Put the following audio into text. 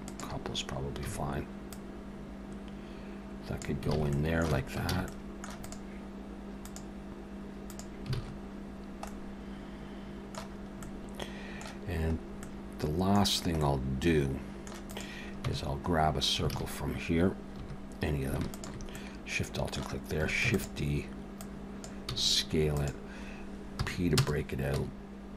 Couple's probably fine. That could go in there like that. And the last thing I'll do is I'll grab a circle from here, any of them, Shift Alt and click there, Shift D, scale it, P to break it out,